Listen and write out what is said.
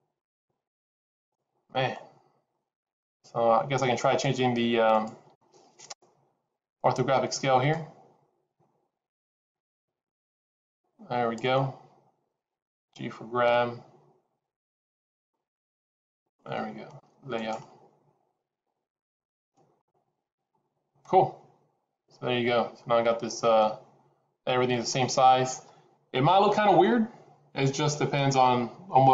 Man. So I guess I can try changing the orthographic scale here. There we go. G for grab. There we go. Layout. Cool. So there you go. So now I got this, everything's the same size. It might look kind of weird. It just depends on what